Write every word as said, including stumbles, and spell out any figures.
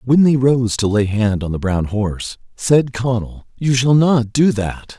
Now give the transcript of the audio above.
When they rose to lay hand on the brown horse, said Conall, "You shall not do that."